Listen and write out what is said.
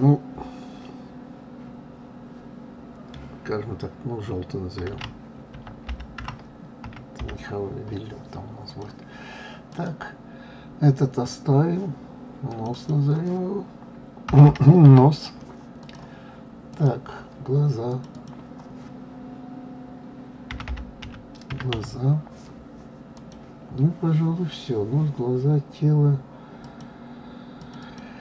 Ну, скажем так, ну, желтый назовем. Это Михаил Вильям там у нас будет. Так, этот оставим. Нос назовем его. Нос. Так, глаза. Глаза. Ну, пожалуй, все. Нос, глаза, тело.